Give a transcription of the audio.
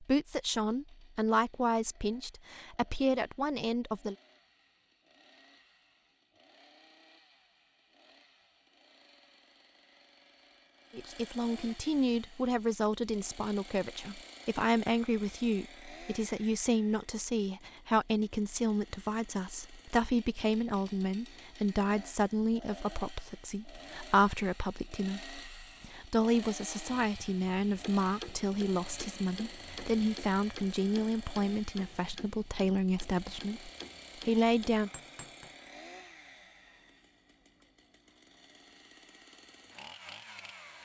Boots that shone, and likewise pinched, appeared at one end of the which, if long continued, would have resulted in spinal curvature. If I am angry with you, it is that you seem not to see how any concealment divides us. Duffy became an alderman, and died suddenly of apoplexy after a public dinner. Dolly was a society man of mark till he lost his money. Then he found congenial employment in a fashionable tailoring establishment. He laid down